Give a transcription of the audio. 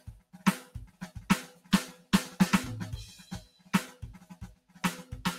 (no speech)